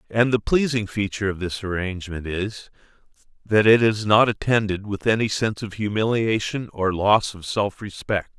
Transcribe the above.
And the pleasing feature of this arrangement is that it is not attended with any sense of humiliation or loss of self-respect.